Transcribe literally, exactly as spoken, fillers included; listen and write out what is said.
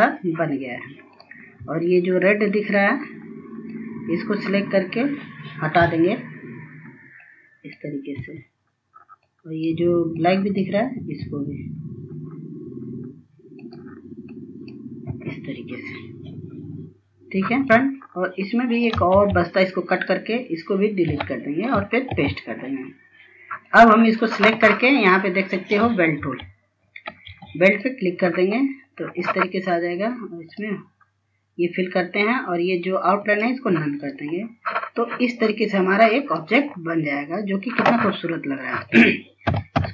बन गया है। और ये जो रेड दिख रहा है इसको सिलेक्ट करके हटा देंगे इस तरीके से। और ये जो ब्लैक भी दिख रहा है इसको भी इस तरीके से, ठीक है फ्रेंड। और इसमें भी एक और बचता है, इसको कट करके इसको भी डिलीट कर देंगे और फिर पेस्ट कर देंगे। अब हम इसको सिलेक्ट करके यहाँ पे देख सकते हो बेल्ट टूल, बेल्ट पे क्लिक कर देंगे तो इस तरीके से आ जाएगा। और इसमें ये फिल करते हैं और ये जो आउटलाइन है इसको नन कर देंगे। तो इस तरीके से हमारा एक ऑब्जेक्ट बन जाएगा जो कि कितना खूबसूरत लग रहा है।